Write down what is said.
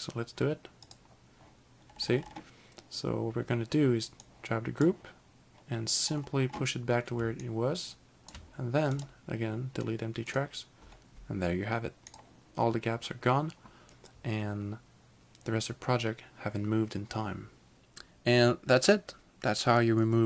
So let's do it. See? So what we're going to do is grab the group and simply push it back to where it was, and then again delete empty tracks, and there you have it. All the gaps are gone and the rest of the project haven't moved in time. And that's it. That's how you remove